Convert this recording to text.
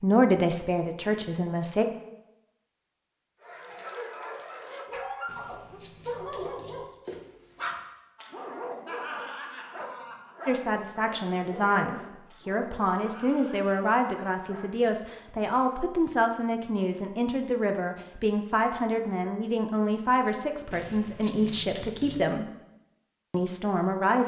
Nor did they spare the churches and most sacred. Satisfaction their designs. Hereupon, as soon as they were arrived at Gracias a Dios, they all put themselves into canoes and entered the river, being 500 men, leaving only 5 or 6 persons in each ship to keep them. Any storm arising